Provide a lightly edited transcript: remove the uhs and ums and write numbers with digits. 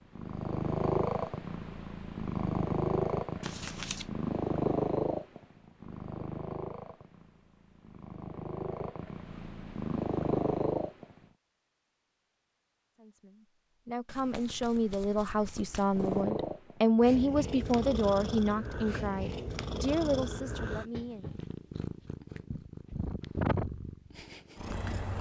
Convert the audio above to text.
Now come and show me the little house you saw in the wood. And when he was before the door, he knocked and cried, "Dear little sister, let me in."